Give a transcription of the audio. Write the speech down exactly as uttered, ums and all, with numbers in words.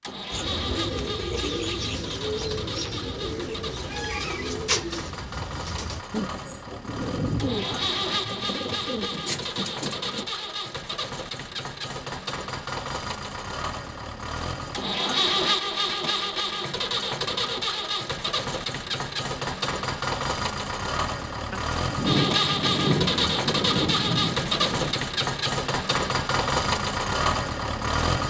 (no speech)